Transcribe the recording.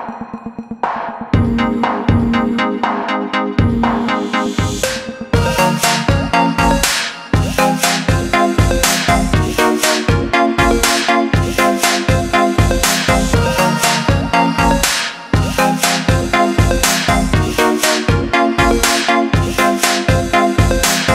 (no speech)